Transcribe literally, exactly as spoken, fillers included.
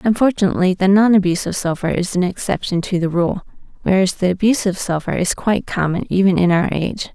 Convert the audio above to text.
Unfortunately, the non-abusive sulfur is an exception to the rule, whereas the abusive sulfur is quite common even in our age.